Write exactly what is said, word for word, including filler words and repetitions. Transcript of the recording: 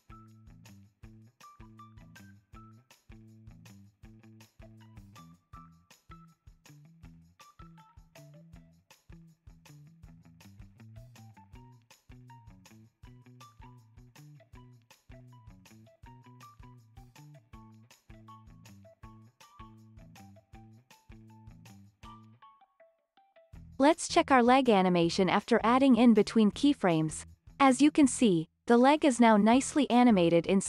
Let's check our leg animation after adding in between keyframes. As you can see, the leg is now nicely animated in